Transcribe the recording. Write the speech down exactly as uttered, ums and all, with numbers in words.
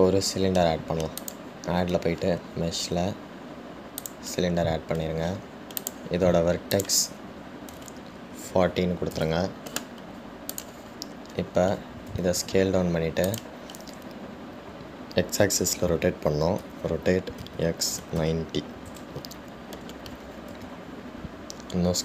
ஒரு cylinder add பண்ணலாம். ஆடில் போய்ட்டு மெஷ்ஷில் சிலிண்டர் ஆட் பண்ணிடுங்க. இதோட வெர்டெக்ஸ் ஃபார்ட்டின்னு கொடுத்துருங்க. இப்போ இதை ஸ்கேல் டவுன் பண்ணிவிட்டு எக்ஸ் ஆக்சிஸில் ரொட்டேட் பண்ணோம். Rotate X ninety. இன்னும்